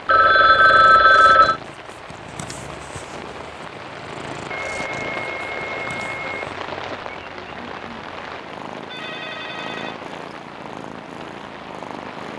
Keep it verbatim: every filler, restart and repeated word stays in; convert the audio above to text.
(no speech)